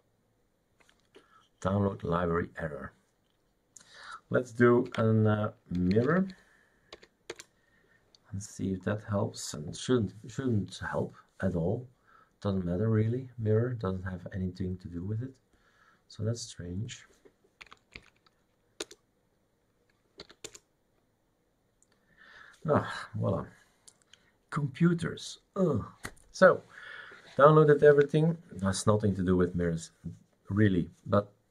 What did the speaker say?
Download library error. Let's do a mirror and see if that helps. And it shouldn't help at all. Doesn't matter really. Mirror doesn't have anything to do with it. So that's strange. Voila. Computers. So, downloaded everything. Has nothing to do with mirrors, really. But